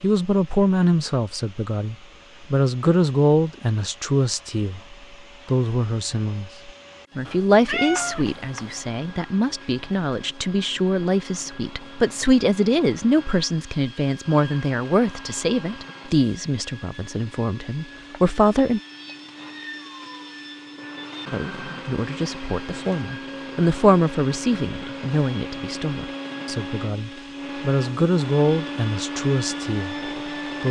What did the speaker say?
"He was but a poor man himself," said Bigati, "but as good as gold and as true as steel." Those were her similes. Murphy, life is sweet, as you say. That must be acknowledged. To be sure, life is sweet. But sweet as it is, no persons can advance more than they are worth to save it. These, Mr. Robinson informed him, were father and in order to support the former, and the former for receiving it and knowing it to be stolen, said Bigati, "but as good as gold and as true as steel."